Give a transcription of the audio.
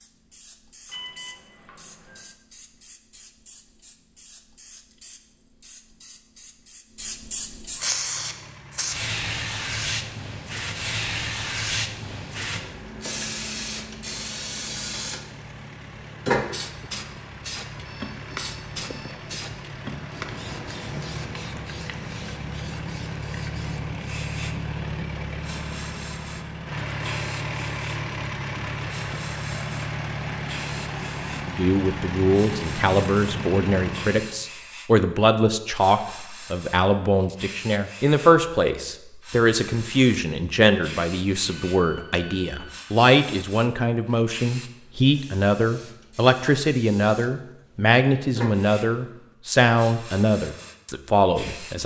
With the rules and calibers of ordinary critics, or the bloodless chalk of Allibon's dictionary? In the first place, there is a confusion engendered by the use of the word idea. Light is one kind of motion, heat another, electricity another, magnetism another, sound another. That followed as